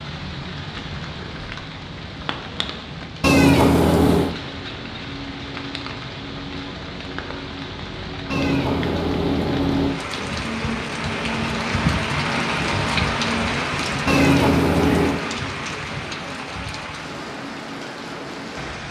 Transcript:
(no speech)